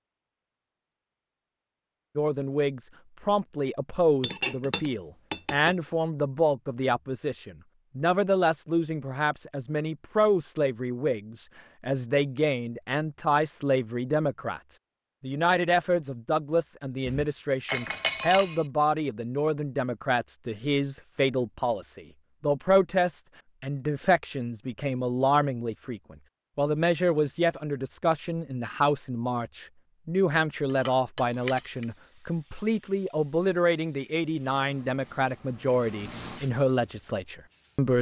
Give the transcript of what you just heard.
Northern Whigs promptly opposed the repeal and formed the bulk of the opposition, nevertheless losing perhaps as many pro-slavery Whigs as they gained anti-slavery Democrats. The united efforts of Douglas and the administration held the body of the Northern Democrats to his fatal policy, though protests and defections became alarmingly frequent. While the measure was yet under discussion in the House in March, New Hampshire led off by an election completely obliterating the '89 Democratic majority in her legislature.